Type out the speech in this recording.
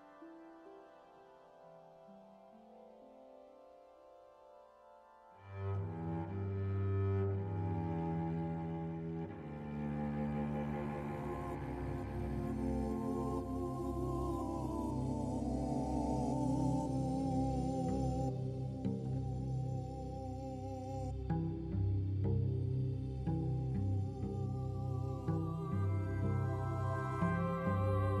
(no speech)